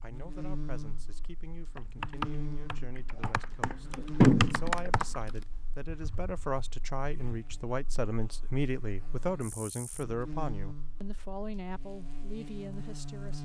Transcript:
I know that our presence is keeping you from continuing your journey to the west coast, so I have decided that it is better for us to try and reach the white settlements immediately without imposing further upon you. In the falling apple, Levy and the Hysteris